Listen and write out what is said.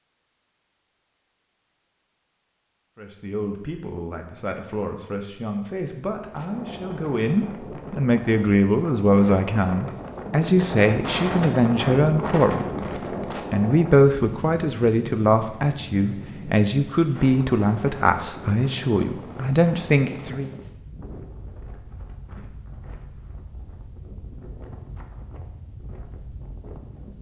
Fresh the old people like the sight of Flora's fresh young face, but I shall go in and make the agreeable as well as I can. As you say, she can avenge her own quarrel, and we both were quite as ready to laugh at you as you could be to laugh at us, I assure you. I don't think three...